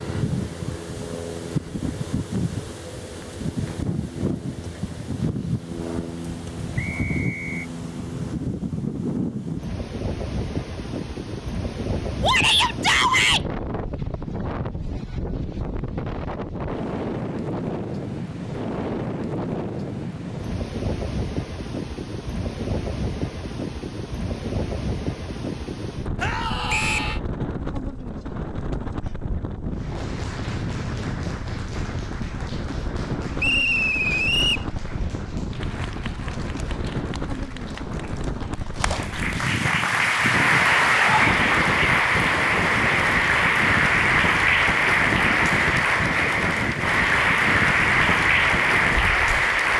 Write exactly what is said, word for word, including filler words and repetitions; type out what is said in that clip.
(no speech)